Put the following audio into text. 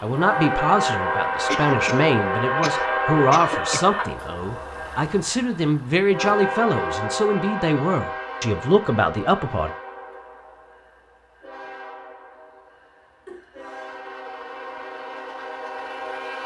I will not be positive about the Spanish Main, but it was hurrah for something, though. I considered them very jolly fellows, and so indeed they were. You have look about the upper part.